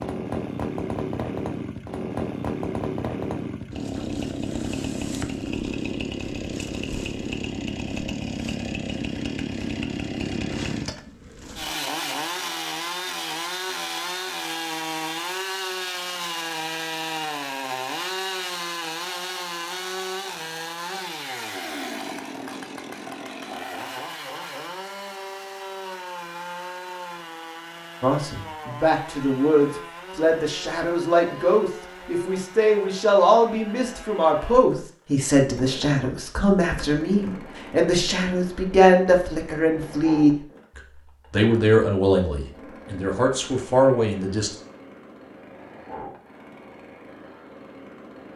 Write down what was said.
Crossing back to the woods, fled the shadows like ghosts. If we stay, we shall all be missed from our post. He said to the shadows, come after me. And the shadows began to flicker and flee. They were there unwillingly, and their hearts were far away in the distance.